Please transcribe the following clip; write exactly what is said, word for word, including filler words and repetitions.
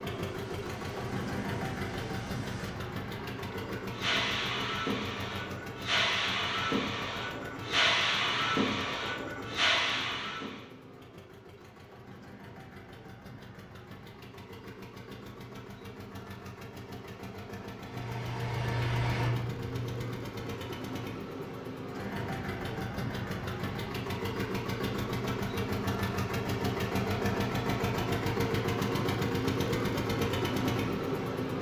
(no speech)